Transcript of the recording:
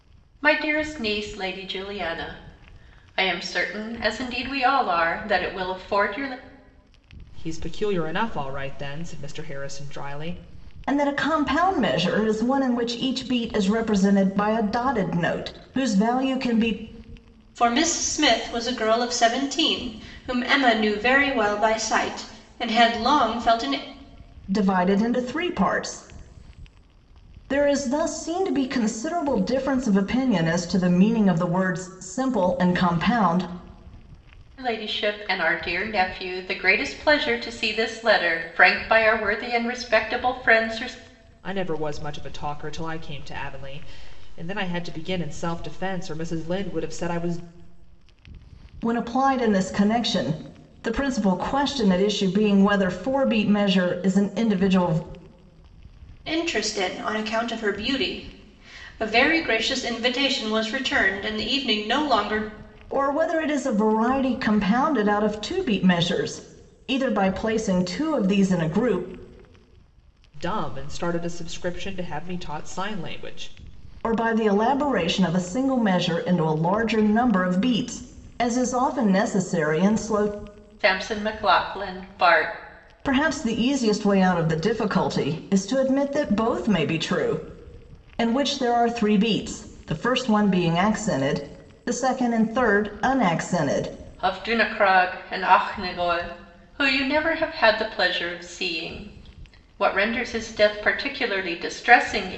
My dearest niece, Lady Juliana, I am certain, as indeed we all are, that it will afford your... He's peculiar enough, all right, then, said Mr. Harrison dryly. And that a compound measure is one in which each beat is represented by a dotted note, whose value can be... For Miss Smith was a girl of 17, whom Emma knew very well by sight, and had long felt an... divided into 3 parts. There is thus seen to be considerable difference of opinion as to the meaning of the words simple and compound. Your ladyship and our dear nephew the greatest pleasure to see this letter, franked by our worthy and respectable friend Sir... I never was much of a talker till I came to Avonlea, and then I had to begin in self-defense, or Mrs. Lynde would have said I was... When applied in this connection, the principal question at issue being whether 4-beat measure is an individual... interest in on account of her beauty. A very gracious invitation was returned, and the evening no longer... Or whether it is a variety compounded out of 2-beat measures, either by placing 2 of these in a group... dumb and started a subscription to have me taught sign language. Or by the elaboration of a single measure into a larger number of beats, as is often necessary in slow... Sampson McLaughlin, Bart. Perhaps the easiest way out of the difficulty is to admit that both may be true, in which there are 3 beats, the first one being accented, the second and third unaccented. Of Dunacrag and Achnagoil, who you never have had the pleasure of seeing. What renders his death particularly distressing